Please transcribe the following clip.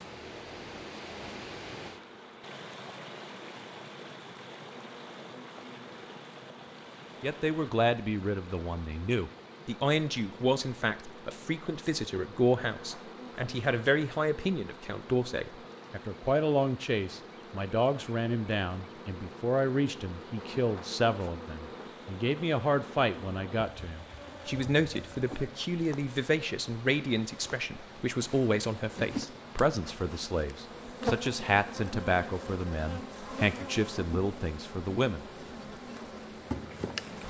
Yet they were glad to be rid of the one they knew. The Iron Duke was in fact a frequent visitor at Gore House, and he had a very high opinion of Count D'Orsay. After quite a long chase, my dogs ran him down, and before I reached him, he killed several of them. He gave me a hard fight when I got to him. She was noted for the peculiarly vivacious and radiant expression which was always on her face. Presents for the slaves, such as hats and tobacco for the men, handkerchiefs and little things for the women.